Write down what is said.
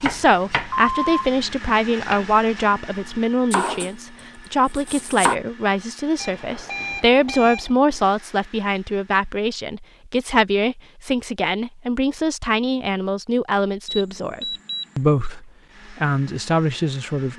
So, after they finish depriving our water drop of its mineral nutrients, the droplet gets lighter, rises to the surface, there absorbs more salts left behind through evaporation, gets heavier, sinks again, and brings those tiny animals new elements to absorb. Both, and establishes a sort of